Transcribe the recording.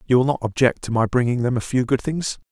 You will not object to my bringing them a few good things?